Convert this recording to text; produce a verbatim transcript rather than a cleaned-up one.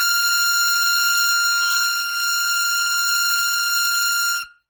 (no speech)